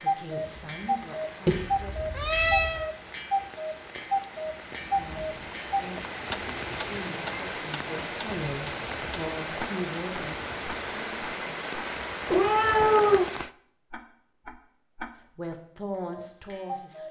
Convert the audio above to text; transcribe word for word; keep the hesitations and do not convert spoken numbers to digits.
The king's son got some food. Uh, and he wanted to go home, for he wanted to sleep. Where thorns tore his